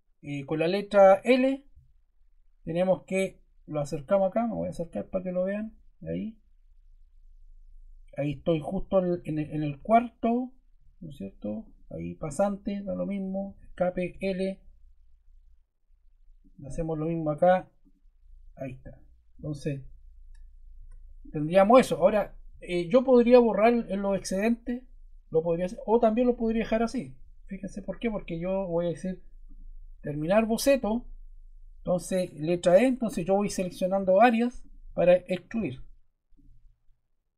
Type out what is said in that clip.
con la letra L tenemos que, lo acercamos acá, me voy a acercar para que lo vean, ahí estoy justo en el cuarto, ¿no es cierto? Ahí pasante, da lo mismo, escape L, hacemos lo mismo acá, ahí está. Entonces tendríamos eso. Ahora yo podría borrar los excedentes, lo podría hacer, o también lo podría dejar así. Fíjense por qué, porque yo voy a decir terminar boceto, entonces letra E, entonces yo voy seleccionando áreas para extruir.